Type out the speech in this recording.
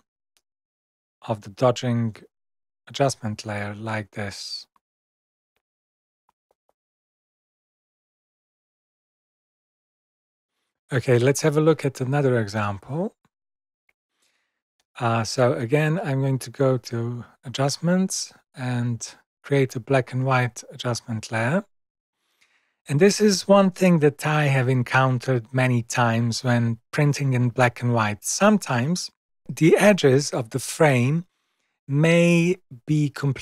of the dodging adjustment layer like this. Okay, let's have a look at another example. So again, I'm going to go to Adjustments and create a black and white adjustment layer. And this is one thing that I have encountered many times when printing in black and white. Sometimes the edges of the frame may be completely